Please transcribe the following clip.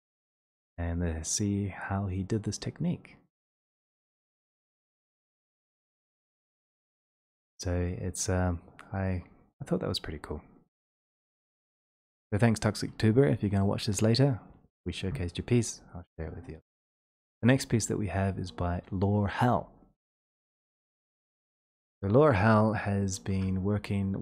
and see how he did this technique. So it's I thought that was pretty cool. So thanks Toxic Tuber. If you're going to watch this later, we showcased your piece, I'll share it with you. The next piece that we have is by Lore Hal. So Lore Hal has been working